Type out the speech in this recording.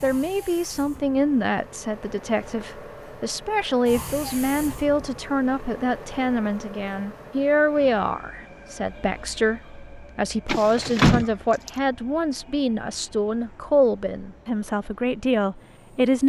There may be something in that, said the detective. Especially if those men fail to turn up at that tenement again. Here we are, said Baxter, as he paused in front of what had once been a stone coal bin. Himself a great deal. It is